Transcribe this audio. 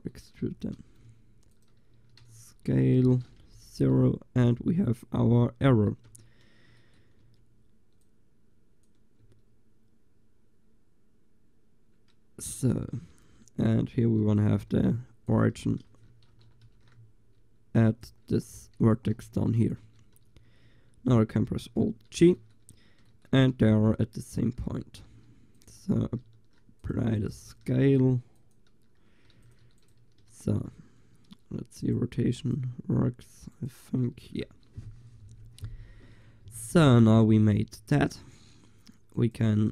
extrude them. Scale 0, and we have our error. So, and here we want to have the origin at this vertex down here. Now I can press Alt-G, and they are at the same point. So apply the scale. So let's see, rotation works, I think, yeah. So now we made that. We can